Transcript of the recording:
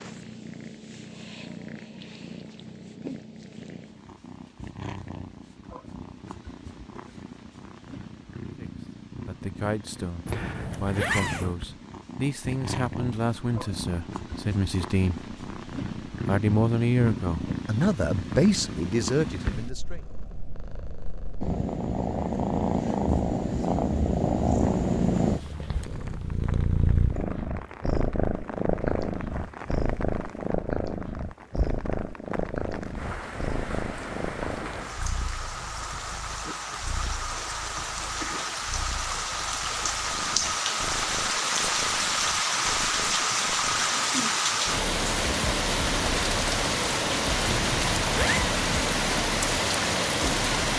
At the Guidestone, by the crossroads. These things happened last winter, sir, said Mrs. Dean. Hardly more than a year ago. Another basically deserted him in the street.